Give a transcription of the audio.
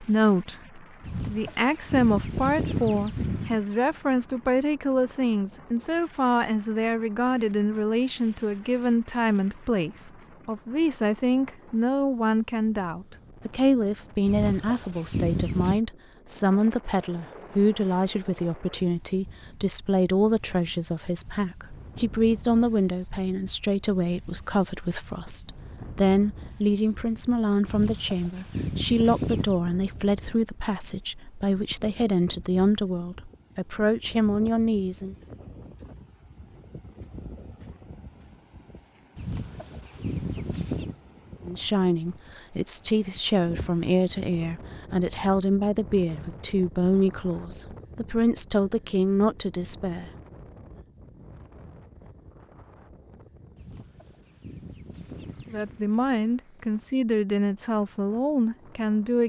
Note: the axiom of Part 4 has reference to particular things insofar as they are regarded in relation to a given time and place. Of this, I think, no one can doubt. The Caliph, being in an affable state of mind, summoned the peddler, who, delighted with the opportunity, displayed all the treasures of his pack. He breathed on the window pane, and straightway it was covered with frost. Then, leading Prince Milan from the chamber, she locked the door, and they fled through the passage by which they had entered the underworld. Approach him on your knees and... shining, its teeth showed from ear to ear, and it held him by the beard with 2 bony claws. The prince told the king not to despair. That the mind, considered in itself alone, can do